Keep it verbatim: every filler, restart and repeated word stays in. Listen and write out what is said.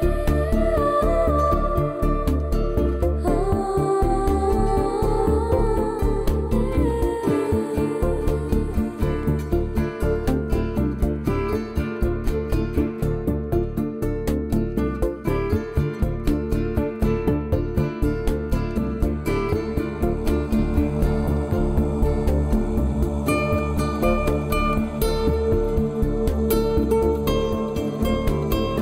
(no speech)